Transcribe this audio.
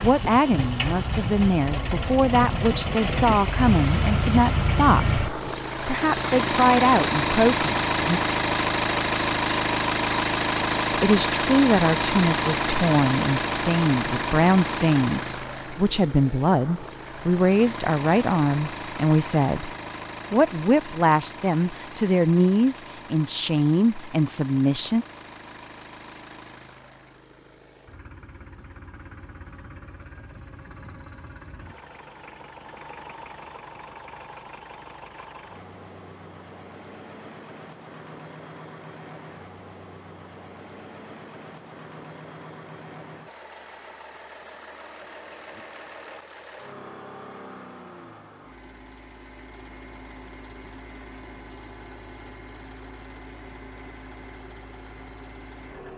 What agony must have been theirs before that which they saw coming and could not stop. Perhaps they cried out in protest. It is true that our tunic was torn and stained with brown stains, which had been blood. We raised our right arm, and we said, "What whip lashed them to their knees in shame and submission?"